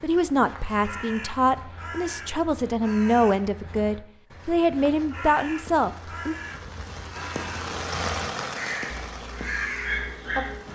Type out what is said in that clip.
But he was not past being taught, and his troubles had done him no end of good, till they had made him doubt himself.